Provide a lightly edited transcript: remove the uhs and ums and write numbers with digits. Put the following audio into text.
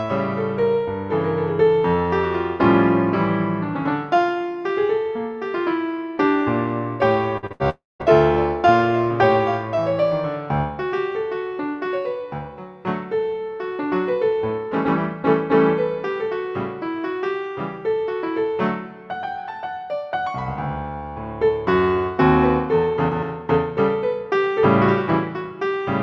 (no speech)